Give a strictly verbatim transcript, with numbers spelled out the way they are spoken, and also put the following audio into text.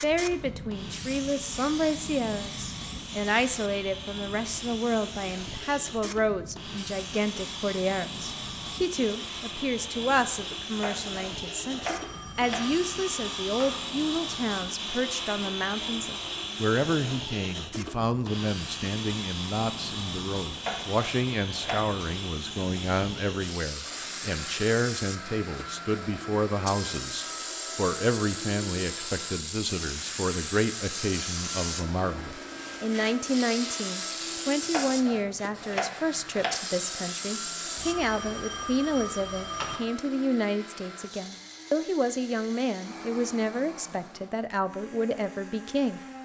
Buried between treeless, sunbright sierras, and isolated from the rest of the world by impassable roads and gigantic cordilleras, Quito appears to us of the commercial nineteenth century as useless as the old feudal towns perched on the mountains of... Wherever he came, he found the men standing in knots in the road. Washing and scouring was going on everywhere, and chairs and tables stood before the houses, for every family expected visitors for the great occasion of the morrow. In nineteen nineteen, twenty-one years after his first trip to this country, King Albert with Queen Elizabeth came to the United States again. Though he was a young man, it was never expected that Albert would ever be king.